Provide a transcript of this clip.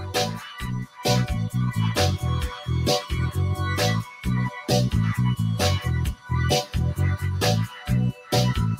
(no speech)